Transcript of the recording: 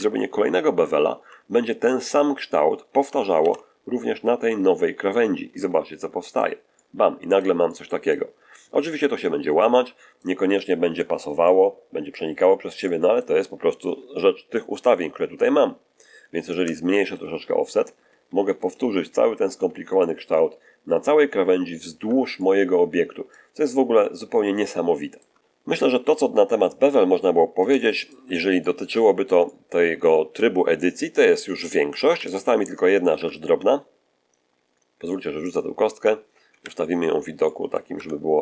Zrobienie kolejnego bewela będzie ten sam kształt powtarzało również na tej nowej krawędzi. I zobaczcie, co powstaje. Bam! I nagle mam coś takiego. Oczywiście to się będzie łamać, niekoniecznie będzie pasowało, będzie przenikało przez siebie, no ale to jest po prostu rzecz tych ustawień, które tutaj mam. Więc jeżeli zmniejszę troszeczkę offset, mogę powtórzyć cały ten skomplikowany kształt na całej krawędzi wzdłuż mojego obiektu, co jest w ogóle zupełnie niesamowite. Myślę, że to, co na temat bevel można było powiedzieć, jeżeli dotyczyłoby to tego trybu edycji, to jest już większość. Została mi tylko jedna rzecz drobna. Pozwólcie, że rzucę tę kostkę. Ustawimy ją w widoku takim, żeby było